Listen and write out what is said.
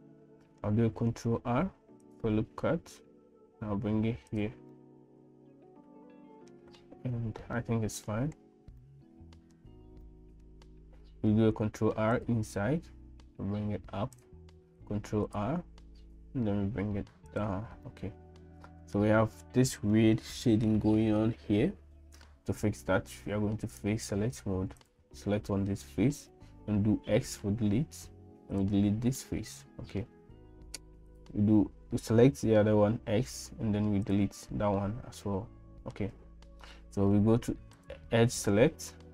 I'll do a Ctrl R for loop cut. I'll bring it here, and I think it's fine. We do a Ctrl R inside, we bring it up, Ctrl R, and then we bring it down. Okay, so we have this weird shading going on here. To fix that, we are going to face select mode, select on this face, and do X for delete, and we delete this face. Okay, we select the other one, X, and then we delete that one as well. Okay, so we go to edge select,